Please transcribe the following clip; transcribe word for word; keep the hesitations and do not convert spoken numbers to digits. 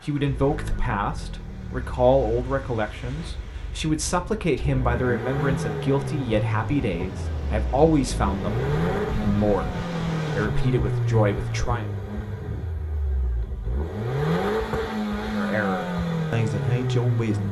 She would invoke the past, recall old recollections. She would supplicate him by the remembrance of guilty yet happy days. I've always found them, and more. I repeat it with joy, with triumph. Or error. Things that ain't your business.